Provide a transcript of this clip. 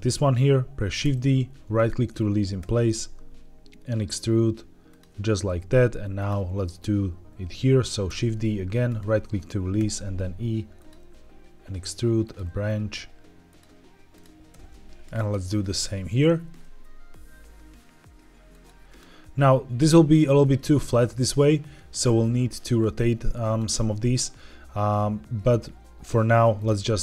This one here, press Shift D, right click to release in place and extrude just like that. And now let's do it here. So Shift D again, right click to release and then E and extrude a branch. And let's do the same here. Now this will be a little bit too flat this way, so we'll need to rotate some of these, but for now let's just